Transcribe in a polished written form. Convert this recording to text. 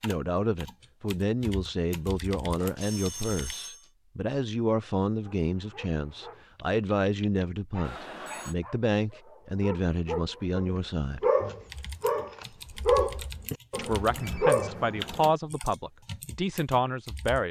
No doubt of it, for then you will save both your honor and your purse. But as you are fond of games of chance, I advise you never to punt. Make the bank, and the advantage must be on your side. Were recompensed by the applause of the public, the decent honors of burial,